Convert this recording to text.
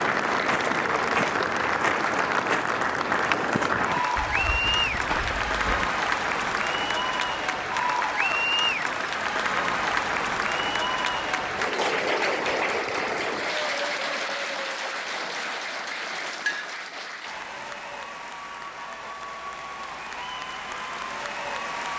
(no speech)